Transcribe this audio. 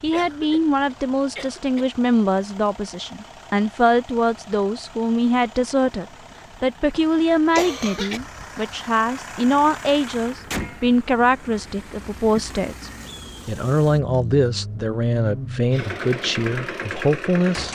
He had been one of the most distinguished members of the opposition, and felt towards those whom he had deserted that peculiar malignity which has, in all ages, been characteristic of apostates. Yet underlying all this, there ran a vein of good cheer, of hopefulness,